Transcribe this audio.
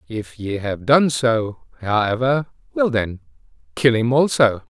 If ye have done so, however, well then, kill him also.